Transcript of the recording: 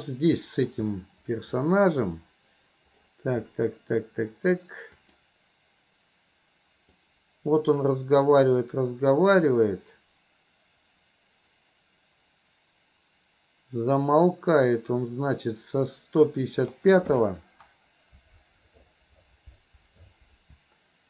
Здесь с этим персонажем. Так. Вот он разговаривает. Замолкает он, значит, со 155-го.